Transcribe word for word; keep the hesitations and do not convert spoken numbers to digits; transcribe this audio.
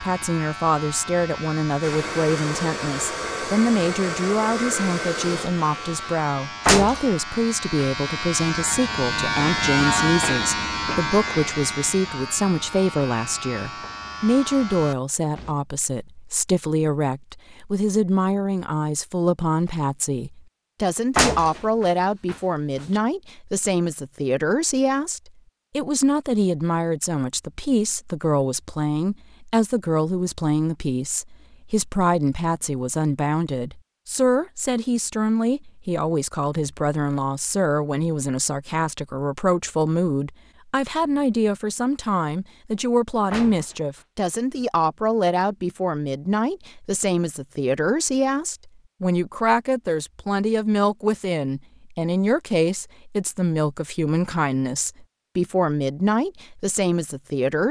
Hats and her father stared at one another with grave intentness. Then the Major drew out his handkerchief and mopped his brow. The author is pleased to be able to present a sequel to Aunt Jane's Nieces, the book which was received with so much favor last year. Major Doyle sat opposite, stiffly erect, with his admiring eyes full upon Patsy. "Doesn't the opera let out before midnight, the same as the theaters?" he asked. It was not that he admired so much the piece the girl was playing as the girl who was playing the piece. His pride in Patsy was unbounded. "Sir," said he sternly, he always called his brother-in-law sir when he was in a sarcastic or reproachful mood, "I've had an idea for some time that you were plotting mischief." "Doesn't the opera let out before midnight, the same as the theaters?" he asked. "When you crack it, there's plenty of milk within, and in your case, it's the milk of human kindness." "Before midnight, the same as the theaters?"